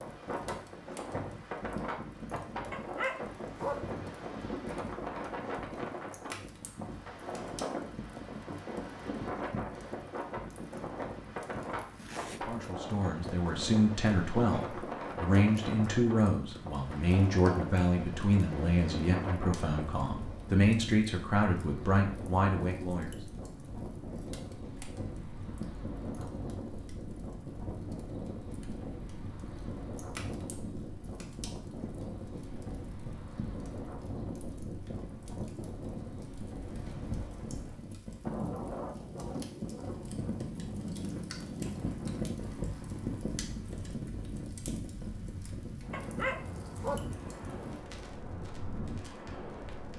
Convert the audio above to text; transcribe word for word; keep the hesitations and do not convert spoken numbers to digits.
Storms, there were soon ten or twelve, arranged in two rows, while the main Jordan Valley between them lay as yet in profound calm. The main streets are crowded with bright, wide-awake lawyers.